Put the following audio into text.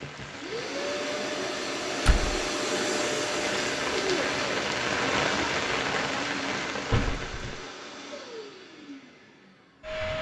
(no speech)